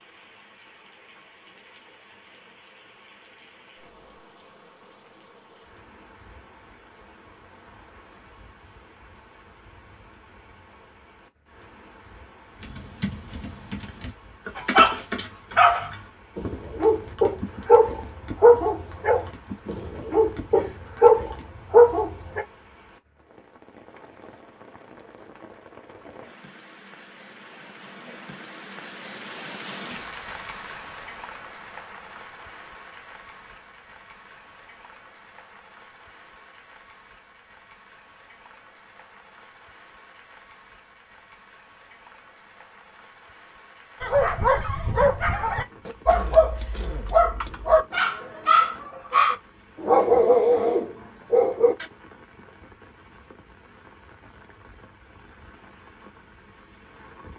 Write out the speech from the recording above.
(no speech)